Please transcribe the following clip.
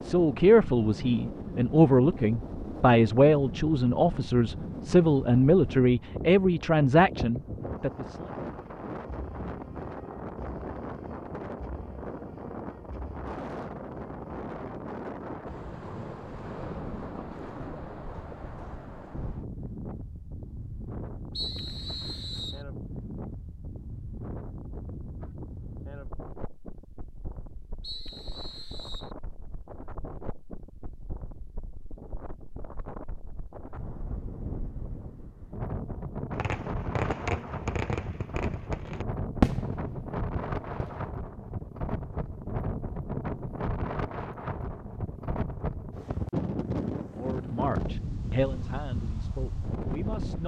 So careful was he in overlooking, by his well-chosen officers, civil and military, every transaction, that the March. Helen's hand as he spoke. We must not